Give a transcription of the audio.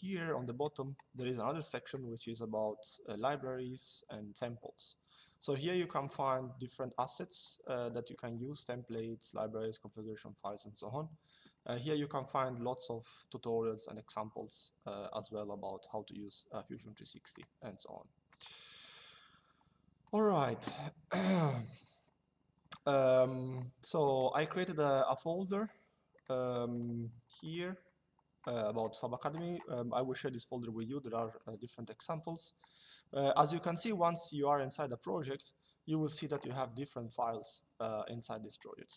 here on the bottom there is another section which is about libraries and templates. So here you can find different assets that you can use, templates, libraries, configuration files, and so on. Here you can find lots of tutorials and examples as well about how to use Fusion 360 and so on. All right. So I created a folder here about Fab Academy. I will share this folder with you. There are different examples. As you can see, once you are inside the project, you will see that you have different files inside this project.